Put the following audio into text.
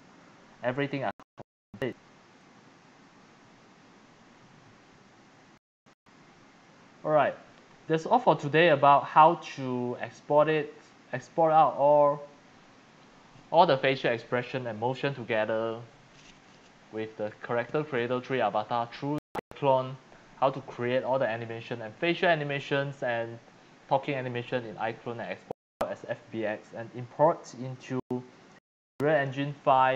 everything are complete. Alright, that's all for today about how to export out all the facial expression and motion together with the Character Creator 3 avatar through iClone, how to create all the animation and facial animations and talking animation in iClone and export as FBX and import into Unreal Engine 5